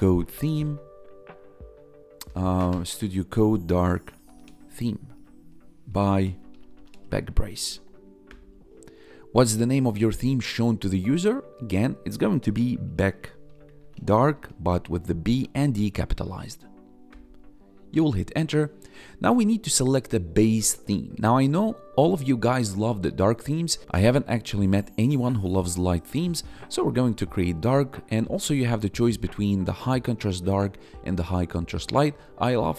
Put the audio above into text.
Code theme, Studio Code Dark theme by Backbrace. What's the name of your theme shown to the user? Again, it's going to be Back Dark, but with the B and D capitalized. You will hit enter. Now we need to select a base theme. Now I know all of you guys love the dark themes. I haven't actually met anyone who loves light themes, so we're going to create dark, and also you have the choice between the high contrast dark and the high contrast light. I love